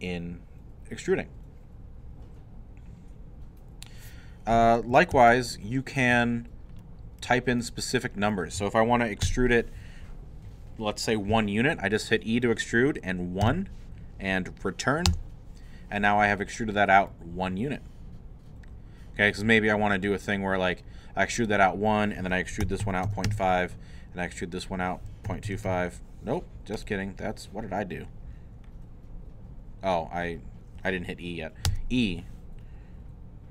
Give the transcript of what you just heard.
in extruding. Likewise, you can type in specific numbers. So if I want to extrude it, let's say 1 unit, I just hit E to extrude and 1 and return, and now I have extruded that out 1 unit. Okay, because maybe I want to do a thing where like I extrude that out 1 and then I extrude this one out 0.5 and I extrude this one out 0.25. Nope, just kidding. That's, what did I do? Oh, I didn't hit E yet. E